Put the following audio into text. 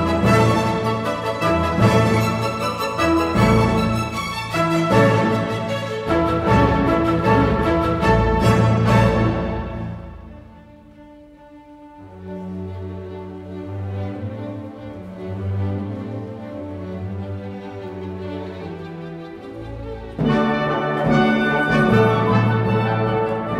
(no speech)